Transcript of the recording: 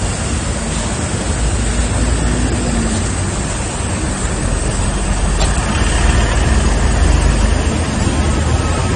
(no speech)